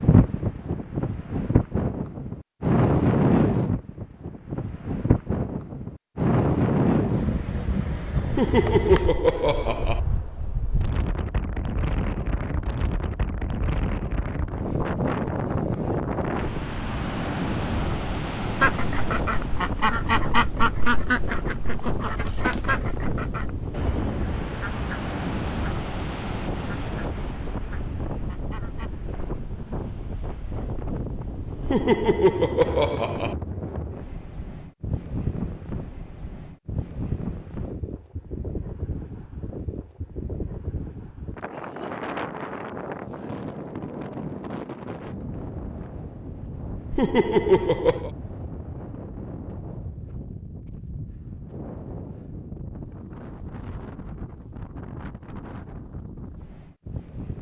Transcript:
(no speech)